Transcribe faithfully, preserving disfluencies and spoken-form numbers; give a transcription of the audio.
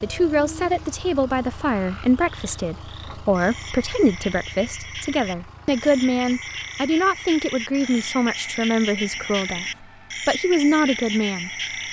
The two girls sat at the table by the fire and breakfasted, or pretended to breakfast, together. A good man, I do not think it would grieve me so much to remember his cruel death. But he was not a good man.